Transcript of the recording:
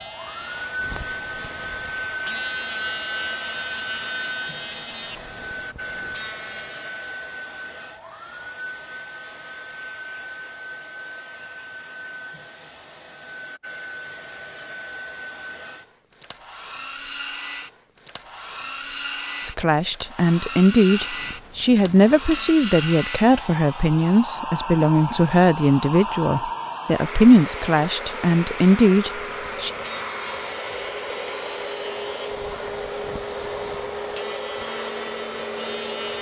clashed, and, indeed, she had never perceived that he had cared for her opinions as belonging to her, the individual. Their opinions clashed, and, indeed,